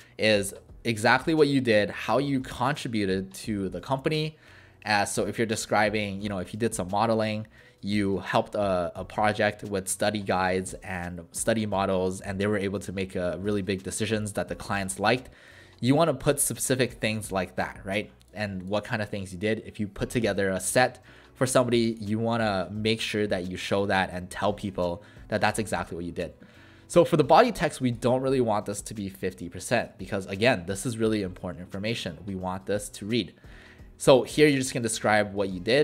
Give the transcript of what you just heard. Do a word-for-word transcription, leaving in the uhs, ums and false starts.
is exactly what you did, how you contributed to the company. Uh, so if you're describing, you know, if you did some modeling, you helped a, a project with study guides and study models, and they were able to make a really big decisions that the clients liked. You want to put specific things like that, right? And what kind of things you did. If you put together a set for somebody, you want to make sure that you show that and tell people that that's exactly what you did. So for the body text, we don't really want this to be fifty percent because, again, this is really important information. We want this to read. So here you're just going to describe what you did.